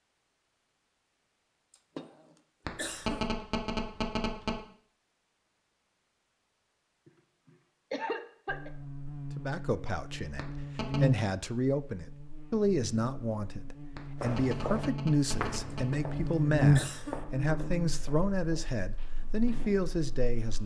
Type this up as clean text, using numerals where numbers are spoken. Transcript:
Tobacco pouch in it and had to reopen it. Really is not wanted and be a perfect nuisance and make people mad and have things thrown at his head, then he feels his day has